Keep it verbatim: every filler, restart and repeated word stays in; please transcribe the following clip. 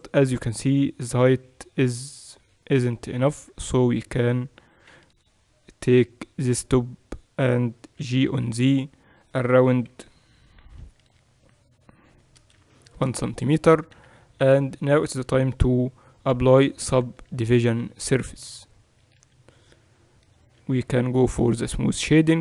as you can see the height is isn't enough, so we can take this top and G on Z around one centimeter, and now it's the time to apply subdivision surface. We can go for the smooth shading.